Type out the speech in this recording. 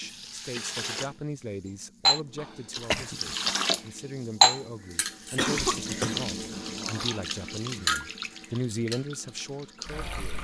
states that the Japanese ladies all objected to our history, considering them very ugly, and told us to keep them off and be like Japanese men. The New Zealanders have short, curved beards,